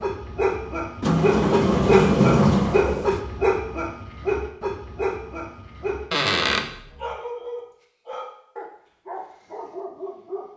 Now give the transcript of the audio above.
(no speech)